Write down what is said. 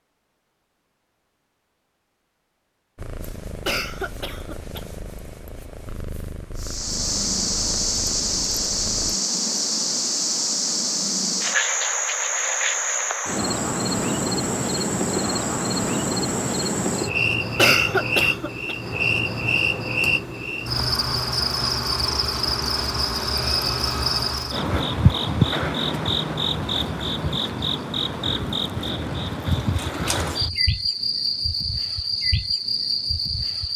(no speech)